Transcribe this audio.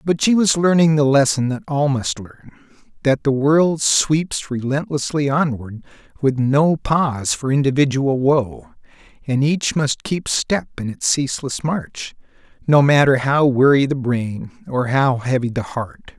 But she was learning the lesson that all must learn, that the world sweeps relentlessly onward with no pause for individual woe, and each must keep step in its ceaseless march, no matter how weary the brain or how heavy the heart.